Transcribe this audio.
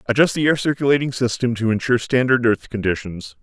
Adjust the air circulating system to ensure standard earth conditions.